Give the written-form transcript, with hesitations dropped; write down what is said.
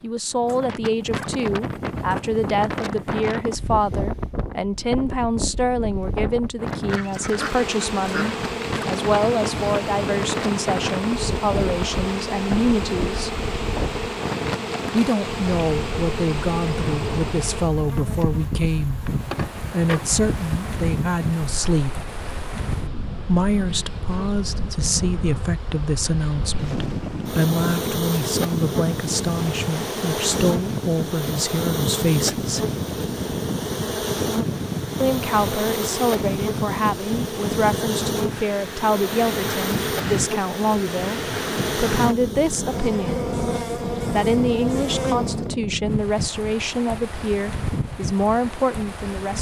He was sold at the age of 2, after the death of the peer his father, and 10 pounds sterling were given to the king as his purchase money, as well as for divers concessions, tolerations, and immunities. We don't know what they've gone through with this fellow before we came, and it's certain they had no sleep. Myers paused to see the effect of this announcement, and laughed when he saw the blank astonishment which stole over his hearers' faces. William Cowper is celebrated for having, with reference to the affair of Talbot Yelverton, Viscount Longueville, propounded this opinion, that in the English Constitution the restoration of a peer is more important than the